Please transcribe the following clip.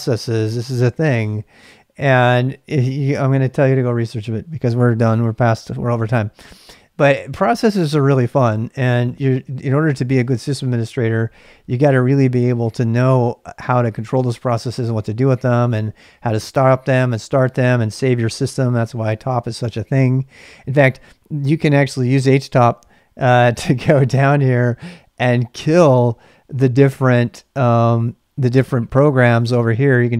processes. This is a thing. And I'm going to tell you to go research it because we're done. We're over time. But processes are really fun. And in order to be a good system administrator, you got to really be able to know how to control those processes and what to do with them and how to stop them and start them and save your system. That's why TOP is such a thing. In fact, you can actually use HTOP to go down here and kill the different programs over here. You can